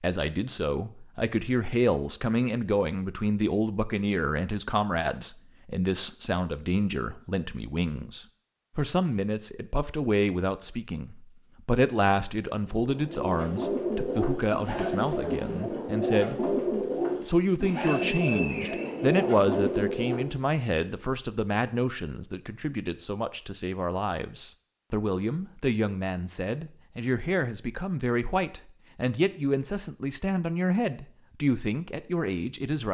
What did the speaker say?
As I did so, I could hear hails coming and going between the old buccaneer and his comrades, and this sound of danger lent me wings. For some minutes it puffed away without speaking, but at last it unfolded its arms, took the hookah out of its mouth again, and said: "So you think you're changed?" Then it was that there came into my head the first of the mad notions that contributed so much to save our lives. "Sir William," the young man said, "and your hair has become very white, and yet you incessantly stand on your head. Do you think, at your age, it is right?"